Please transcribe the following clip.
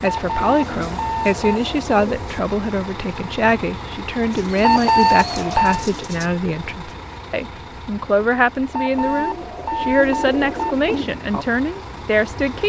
As for Polychrome, as soon as she saw that trouble had overtaken Shaggy, she turned and ran lightly back through the passage and out of the entrance. When Clover happened to be in the room, she heard a sudden exclamation, and turning, there stood King.